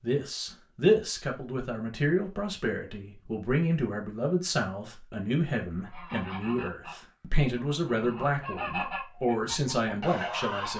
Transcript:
This, coupled with our material prosperity, will bring into our beloved South a new heaven and a new earth. Painted was a rather black one, or since I am black, shall I say?